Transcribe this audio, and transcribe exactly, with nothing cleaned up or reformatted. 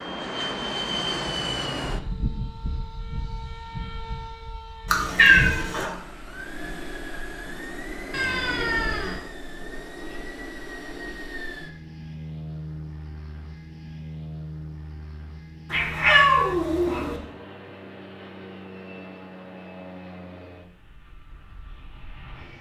(no speech)